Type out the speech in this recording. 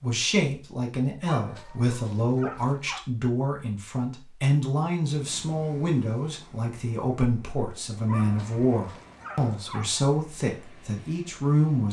was shaped like an L, with a low arched door in front and lines of small windows like the open ports of a man of war. The walls were so thick that each room was